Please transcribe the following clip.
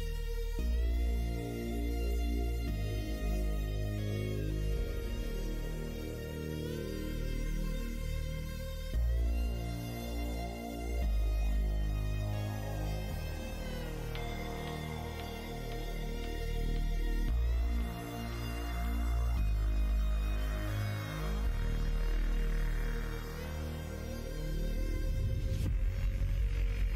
(no speech)